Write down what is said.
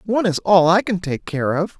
One is all I can take care of.